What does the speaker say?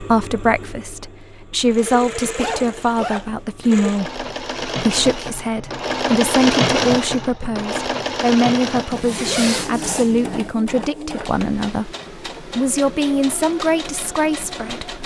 After breakfast, she resolved to speak to her father about the funeral. He shook his head and assented to all she proposed, though many of her propositions absolutely contradicted one another. "Was your being in some great disgrace, Fred?"